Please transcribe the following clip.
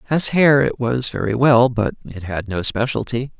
As hair, it was very well, but it had no specialty.